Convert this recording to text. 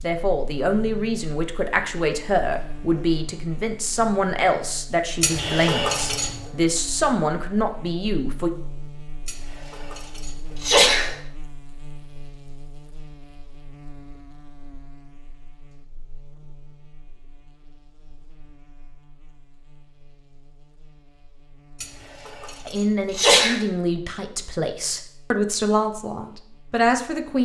Therefore, the only reason which could actuate her would be to convince someone else that she was blameless. This someone could not be you, for... in an exceedingly tight place with Sir Lancelot. But as for the Queen,